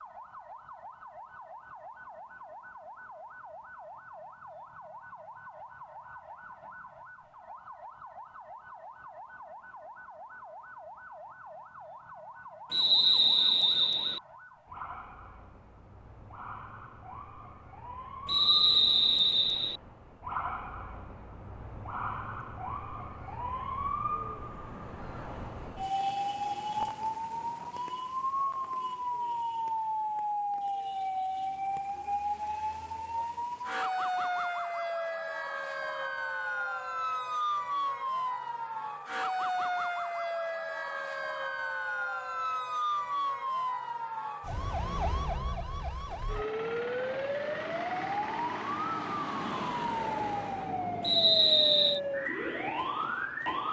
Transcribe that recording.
(no speech)